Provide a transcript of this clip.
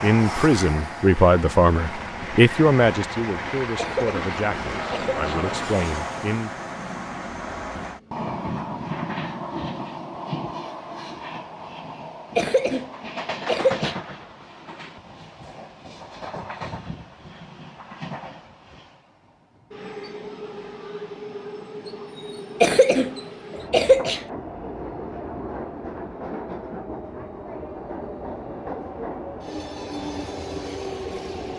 "In prison," replied the farmer. "If your majesty will kill this quarter of a jackal, I will explain.